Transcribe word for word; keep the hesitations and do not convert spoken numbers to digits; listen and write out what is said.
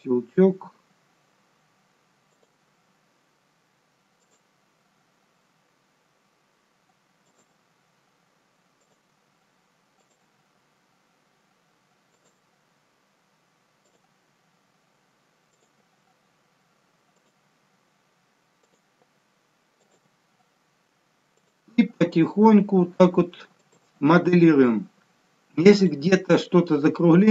щелчок. И потихоньку так вот моделируем. Если где-то что-то закругление,